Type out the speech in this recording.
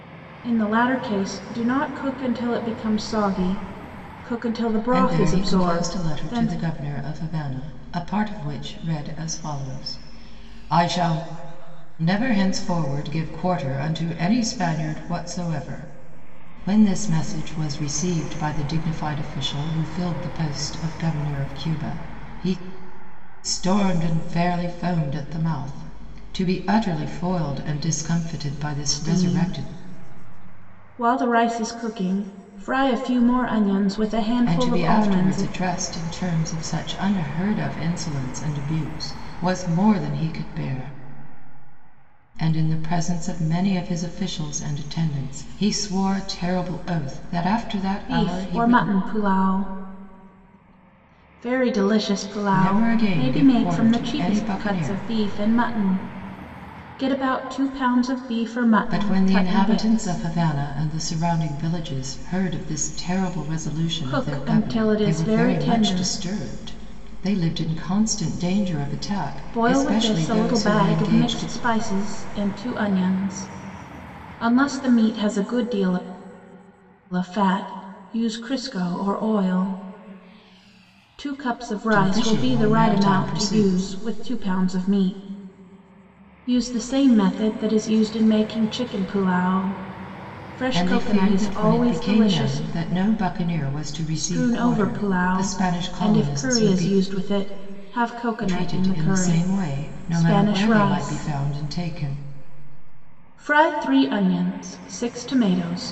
In the latter case, do not cook until it becomes soggy. Cook until the broth is absorbed. And then he composed a letter to the governor of Havana, a part of which read as follows: I shall never henceforward give quarter unto any Spaniard whatsoever. When this message was received by the dignified official who filled the post of governor of Cuba, he stormed and fairly foamed at the mouth. To be utterly foiled and discomfited by this resurrected. While the rice is cooking, fry a few more onions with a handful of almonds. And to be afterwards addressed in terms of such unheard-of insolence and abuse was more than he could bear. And in the presence of many of his officials and attendants, he swore a terrible oath that after that hour he or mutton pulau. Very delicious pulau may be made from the cheapest cuts of beef and mutton. Get about 2 pounds of beef or mutton. But when the inhabitants of Havana and the surrounding villages heard of this terrible resolution of their governor, they were very much disturbed. They lived in constant danger of attack, boil with this a little bag of mixed spices and 2 onions. Unless the meat has a good deal of fat, use Crisco or oil. 2 cups of rice will be the right amount to use with 2 pounds of meat. Use the same method that is used in making chicken pulau. Fresh coconut is always delicious. That no buccaneer was to receive strewn over pulau, the Spanish colonists, and if curry is used with it, have coconut in the curry. The same way, no Spanish matter where rice. They might be found and taken. Fry 3 onions, 6 tomatoes,